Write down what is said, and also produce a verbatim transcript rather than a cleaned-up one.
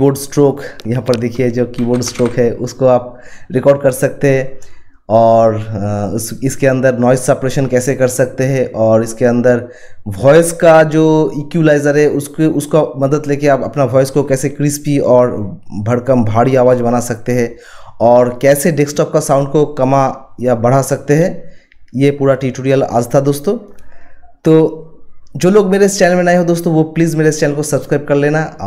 Keyboard stroke, यहाँ पर देखिए जो कीबोर्ड स्ट्रोक है उसको आप रिकॉर्ड कर सकते हैं, और उस इसके अंदर नॉइज़ सप्रेशन कैसे कर सकते हैं, और इसके अंदर वॉइस का जो इक्वलाइज़र है उसको उसको मदद लेके आप अपना वॉइस को कैसे क्रिस्पी और भड़कम भारी आवाज़ बना सकते हैं, और कैसे डेस्कटॉप का साउंड को कमा या बढ़ा सकते हैं। ये पूरा ट्यूटोरियल आज था दोस्तों। तो जो लोग मेरे इस चैनल में नए हो दोस्तों वो प्लीज़ मेरे इस चैनल को सब्सक्राइब कर लेना।